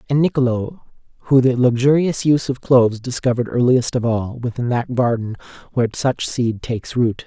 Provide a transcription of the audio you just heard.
and Niccolò, who the luxurious use of cloves discovered earliest of all, within that garden where such seed takes root.